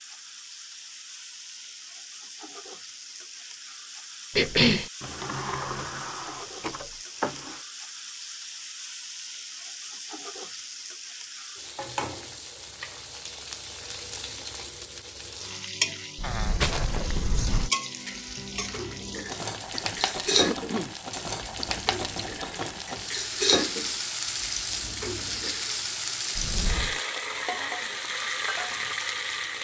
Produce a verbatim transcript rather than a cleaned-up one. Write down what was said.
(no speech)